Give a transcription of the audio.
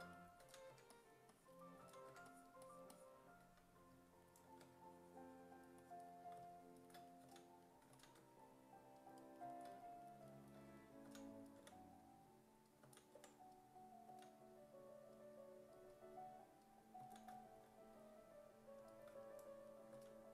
(no speech)